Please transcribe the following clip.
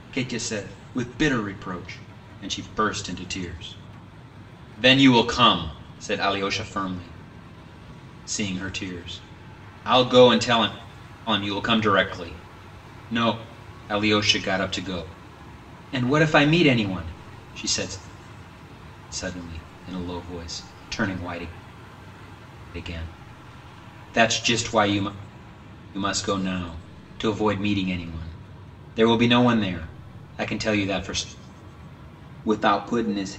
Ketya said, with bitter reproach, and she burst into tears. Then you will come, said Alyosha firmly, seeing her tears. I'll go and tell him you will come directly. No, Alyosha got up to go. And what if I meet anyone? She said suddenly, in a low voice, turning white again. That's just why you must go now, to avoid meeting anyone. There will be no one there. I can tell you that for... Without putting his